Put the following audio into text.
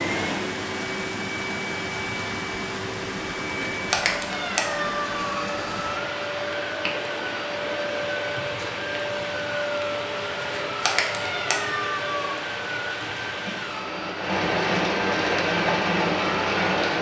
(no speech)